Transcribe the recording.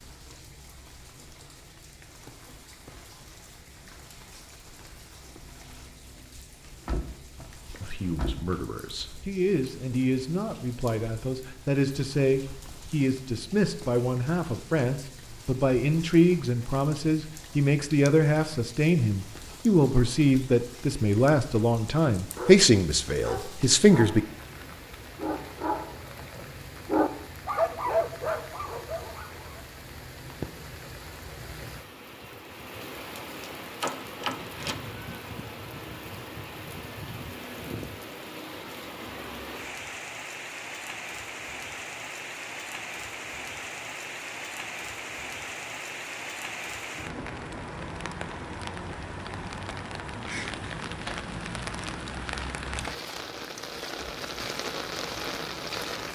Of Hume's murderers. He is, and he is not, replied Athos. That is to say, he is dismissed by one half of France, but by intrigues and promises he makes the other half sustain him. You will perceive that this may last a long time. Facing Miss Vale, his fingers